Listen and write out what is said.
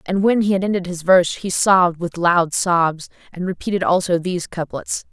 And when he had ended his verse, he sobbed with loud sobs, and repeated also these couplets.